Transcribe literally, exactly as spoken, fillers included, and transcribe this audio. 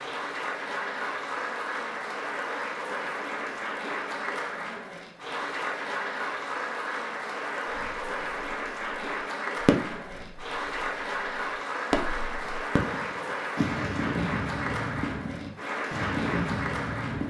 (no speech)